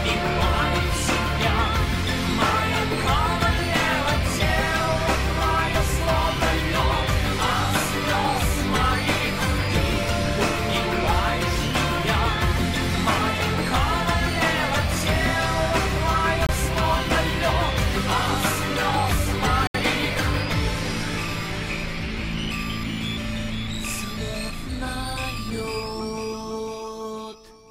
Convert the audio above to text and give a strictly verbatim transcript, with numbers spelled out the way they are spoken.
(no speech)